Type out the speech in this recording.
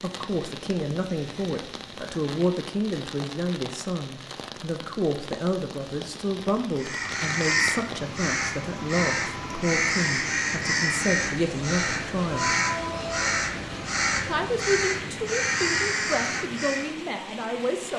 Of course the king had nothing for it but to award the kingdom to his youngest son, and of course the elder brothers still grumbled and made such a fuss that at last the poor king had to consent to yet another trial. I was within 2 feet of breath of going mad, I was so